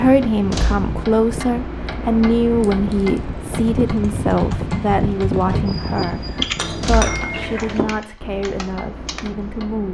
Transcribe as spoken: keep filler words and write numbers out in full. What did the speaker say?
heard him come closer and knew when he seated himself that he was watching her, but she did not care enough even to move.